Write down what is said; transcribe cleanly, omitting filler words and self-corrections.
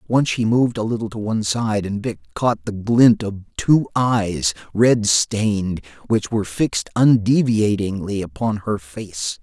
Once she moved a little to one side, and Vic caught the glint of 2 eyes, red-stained, which were fixed undeviatingly upon her face.